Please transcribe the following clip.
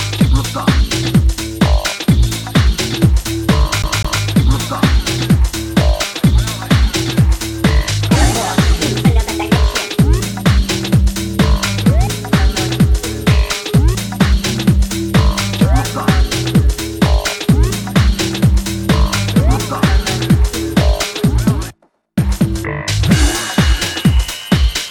(no speech)